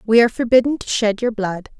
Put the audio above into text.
We are forbidden to shed your blood.